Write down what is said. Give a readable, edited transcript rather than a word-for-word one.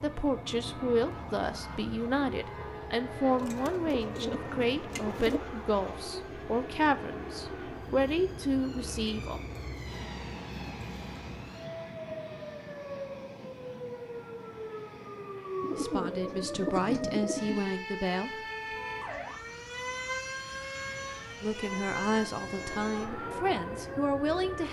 The porches will thus be united and form one range of great open gulfs or caverns, ready to receive all. Responded Mr. Bright as he rang the bell. Look in her eyes all the time. Friends who are willing to